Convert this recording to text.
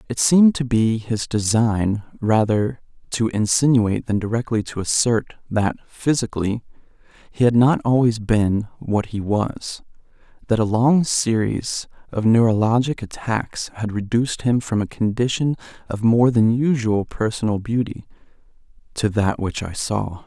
It seemed to be his design rather to insinuate than directly to assert that, physically, he had not always been what he was, that a long series of neurologic attacks had reduced him from a condition of more than usual personal beauty to that which I saw.